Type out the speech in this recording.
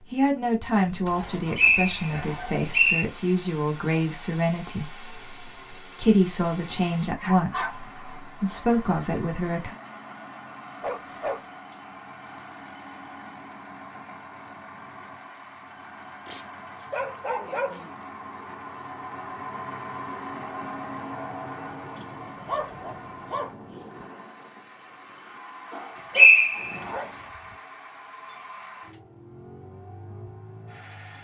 He had no time to alter the expression of his face for its usual grave serenity. Kitty saw the change at once, and spoke of it with her